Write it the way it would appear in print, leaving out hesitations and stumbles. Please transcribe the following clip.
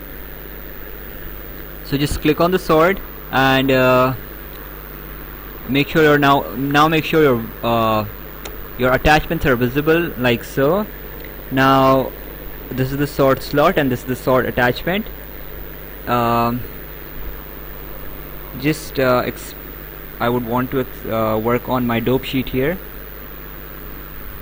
So just click on the sword and make sure you're make sure your attachments are visible, like so. Now this is the sword slot and this is the sword attachment. I would want to work on my dope sheet here.